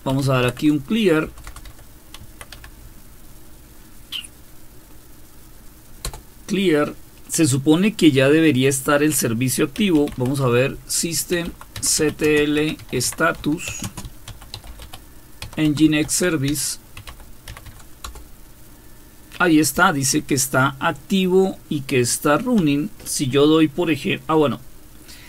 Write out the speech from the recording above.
Vamos a dar aquí un clear. Se supone que ya debería estar el servicio activo. Vamos a ver systemctl status nginx service. Ahí está, dice que está activo y que está running. Si yo doy por ejemplo, bueno,